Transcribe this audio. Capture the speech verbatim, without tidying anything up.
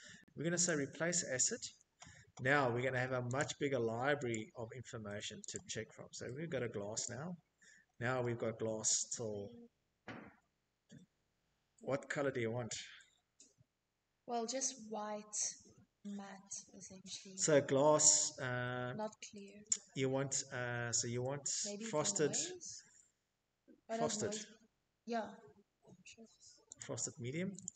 We're going to say replace asset. Now we're going to have a much bigger library of information to check from. So we've got a glass now. Now we've got glass till, what color do you want? Well, just white matte essentially. So glass, uh, not clear. You want, uh, so you want maybe frosted, frosted. Yeah. Sure. Frosted medium.